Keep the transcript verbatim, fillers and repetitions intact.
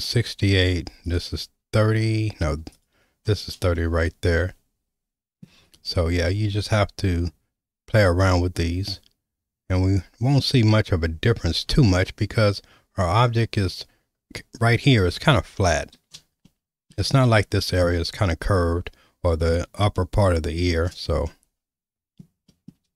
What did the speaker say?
sixty-eight. This is thirty. No, this is thirty right there. So yeah, you just have to play around with these, and we won't see much of a difference too much because our object is right here is kind of flat. It's not like this area is kind of curved or the upper part of the ear. So